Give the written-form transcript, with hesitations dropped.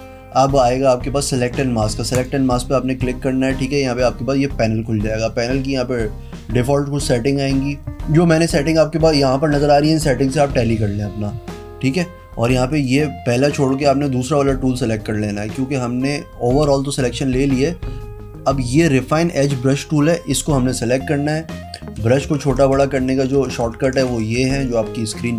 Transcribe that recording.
अब आएगा आपके पास सेलेक्ट एंड मास्क का। सेलेक्ट एंड मास्क पे आपने क्लिक करना है, ठीक है। यहाँ पे आपके पास ये पैनल खुल जाएगा। पैनल की यहाँ पे डिफ़ॉल्ट कुछ सेटिंग आएंगी, जो मैंने सेटिंग आपके पास यहाँ पर नज़र आ रही है, इन सेटिंग से आप टैली कर लें अपना, ठीक है। और यहाँ पे ये पहला छोड़ के आपने दूसरा वाला टूल सेलेक्ट कर लेना है, क्योंकि हमने ओवरऑल तो सिलेक्शन ले लिए। अब ये रिफाइन एज ब्रश टूल है, इसको हमने सेलेक्ट करना है। ब्रश को छोटा बड़ा करने का जो शॉर्टकट है वो ये है, जो आपकी स्क्रीन